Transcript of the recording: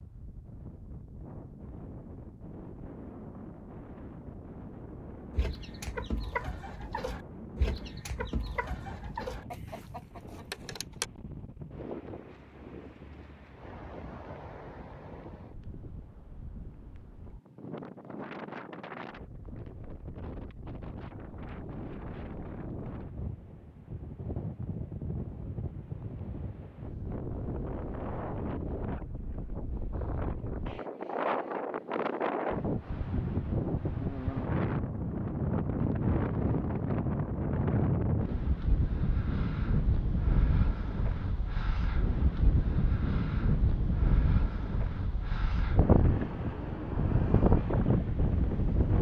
(no speech)